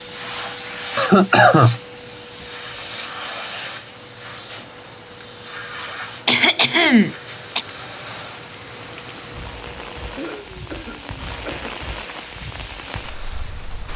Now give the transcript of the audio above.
(no speech)